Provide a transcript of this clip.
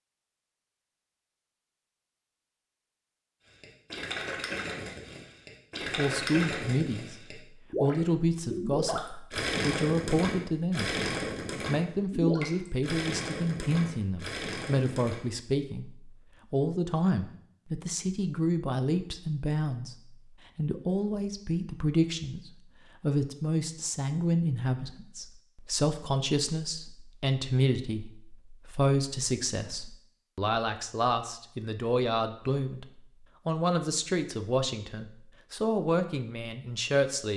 For school committees, or little bits of gossip which are reported to them. Make them feel as if people are sticking pins in them, metaphorically speaking, all the time. That the city grew by leaps and bounds, and always beat the predictions of its most sanguine inhabitants. Self-consciousness and timidity, foes to success. Lilacs last in the dooryard bloomed. On one of the streets of Washington, saw a working man in shirt sleeves